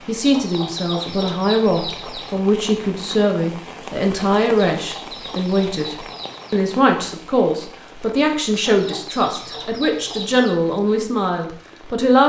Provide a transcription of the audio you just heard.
He seated himself upon a high rock from which he could survey the entire Reche, and waited. In his rights, of course, but the action showed distrust, at which the general only smiled; but he allowed M.